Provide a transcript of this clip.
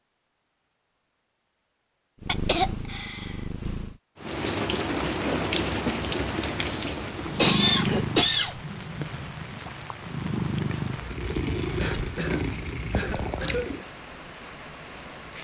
(no speech)